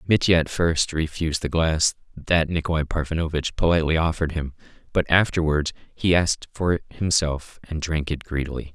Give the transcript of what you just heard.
Mitya at first refused the glass that Nikolai Parfenovitch politely offered him, but afterwards he asked for it himself and drank it greedily.